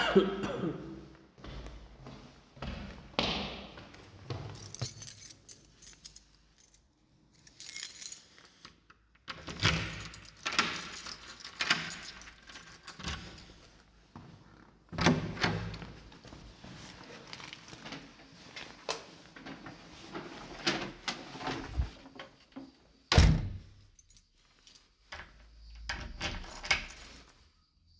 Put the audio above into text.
(no speech)